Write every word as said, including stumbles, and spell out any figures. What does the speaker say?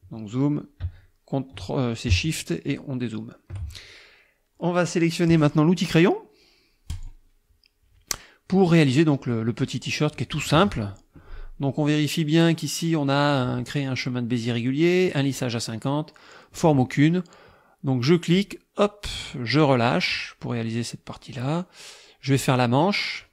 Donc zoom, euh, c'est shift et on dézoome. On va sélectionner maintenant l'outil crayon pour réaliser donc le, le petit t-shirt qui est tout simple. Donc on vérifie bien qu'ici on a un, créé un chemin de Bézier régulier, un lissage à cinquante, forme aucune. Donc je clique, hop, je relâche pour réaliser cette partie-là. Je vais faire la manche.